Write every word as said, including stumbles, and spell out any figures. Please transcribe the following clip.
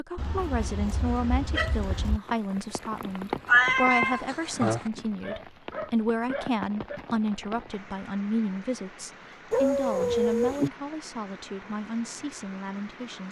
took up my residence in a romantic village in the Highlands of Scotland, where I have ever since continued, and where I can, uninterrupted by unmeaning visits, indulge in a melancholy solitude my unceasing lamentations